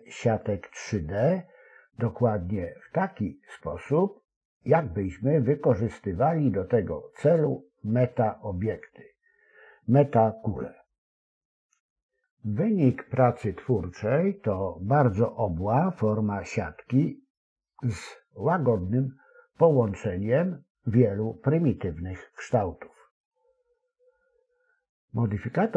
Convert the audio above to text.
siatek 3D dokładnie w taki sposób, jakbyśmy wykorzystywali do tego celu metaobiekty, metakule. Wynik pracy twórczej to bardzo obła forma siatki z łagodnym połączeniem wielu prymitywnych kształtów. Modyfikator